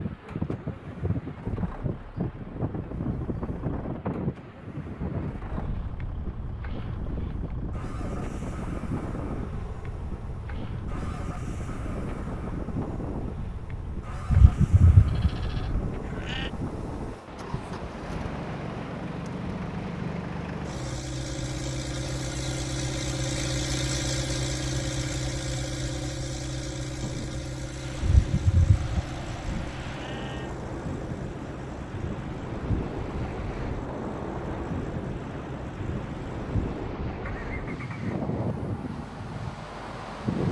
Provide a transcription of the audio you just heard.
(no speech)